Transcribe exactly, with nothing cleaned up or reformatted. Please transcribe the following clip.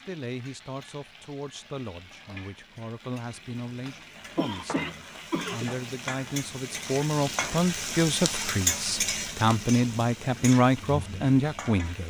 delay, he starts off towards the lodge, on which Coracle has been of late promising, under the guidance of its former occupant, Joseph Preece, accompanied by Captain Rycroft and Jack Wingate.